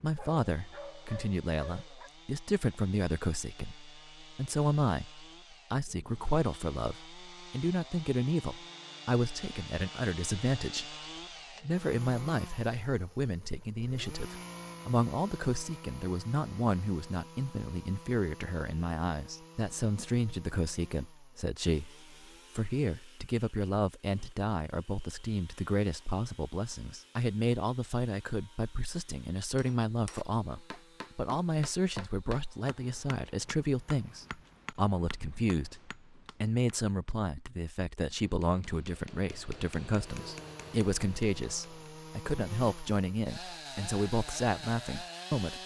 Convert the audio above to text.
My father, continued Layla, is different from the other Kosekin, and so am I. I seek requital for love, and do not think it an evil. I was taken at an utter disadvantage. Never in my life had I heard of women taking the initiative. Among all the Kosekin, there was not one who was not infinitely inferior to her in my eyes. That sounds strange to the Kosekin, said she. For here, to give up your love and to die are both esteemed the greatest possible blessings. I had made all the fight I could by persisting in asserting my love for Alma, but all my assertions were brushed lightly aside as trivial things. Alma looked confused, and made some reply to the effect that she belonged to a different race with different customs. It was contagious. I could not help joining in, and so we both sat laughing. For a moment,